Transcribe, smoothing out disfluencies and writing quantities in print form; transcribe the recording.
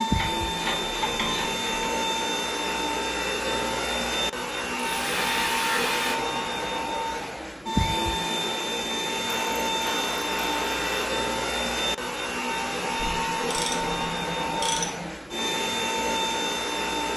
(no speech)